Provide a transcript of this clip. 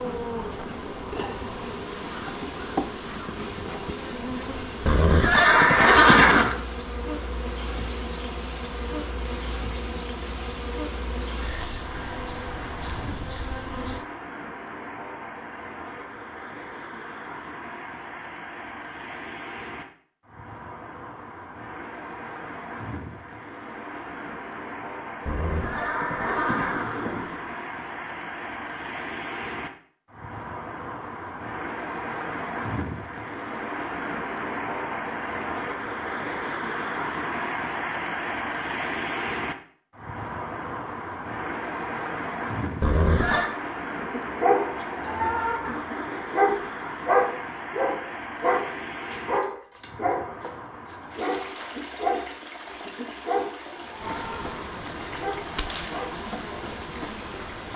(no speech)